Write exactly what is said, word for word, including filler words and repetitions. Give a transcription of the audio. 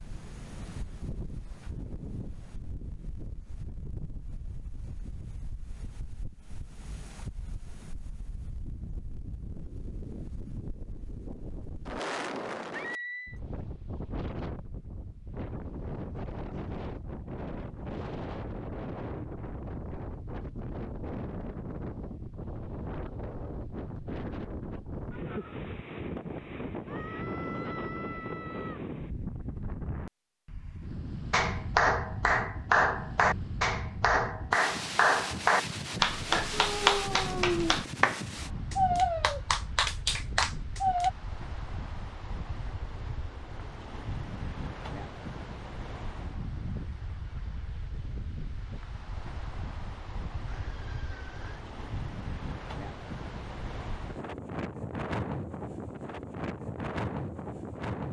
(no speech)